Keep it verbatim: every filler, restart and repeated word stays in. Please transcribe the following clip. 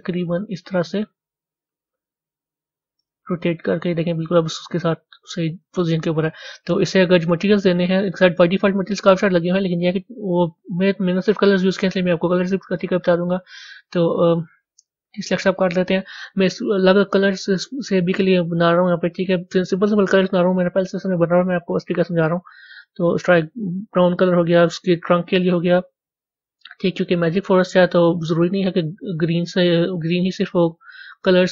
तकरीबन इस तरह से रोटेट करके देखें, बिल्कुल अब उसके साथ सही पोजीशन के ऊपर है। तो इसे अगर मटेरियल्स देने हैं, एक साइड बाय डिफॉल्ट मटेरियल्स काफी सारे लगे हुए हैं, लेकिन यह कि वो मैं मैंने सिर्फ कलर्स यूज किए, इसलिए मैं आपको कलर सिर्फ करके बता दूंगा। तो सिलेक्ट आप कर लेते हैं। मैं अलग अलग कलर्स से भी के लिए बना रहा हूँ यहाँ पे, ठीक है, सिंपल सिंपल कलर्स बना रहा हूँ, मैंने पहले से बना रहा हूँ, मैं आपको तरीका समझा रहा हूँ। तो स्ट्राइक ब्राउन कलर हो गया, उसके ट्रंक के लिए हो गया, ठीक, क्योंकि मैजिक फॉरेस्ट है तो जरूरी नहीं है कि ग्रीन से ग्रीन ही सिर्फ हो कलर्स